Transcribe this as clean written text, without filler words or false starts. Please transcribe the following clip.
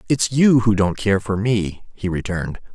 "It's you who don't care for me," he returned.